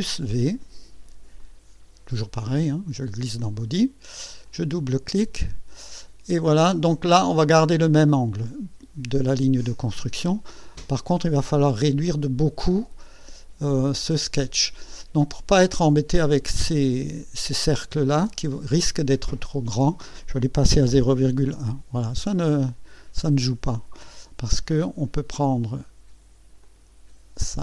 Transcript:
V, toujours pareil, hein, je le glisse dans Body, je double-clique, et voilà, donc là on va garder le même angle de la ligne de construction. Par contre il va falloir réduire de beaucoup ce sketch. Donc pour ne pas être embêté avec ces cercles là qui risquent d'être trop grands, je vais les passer à 0,1. Voilà, ça ne joue pas, parce qu'on peut prendre ça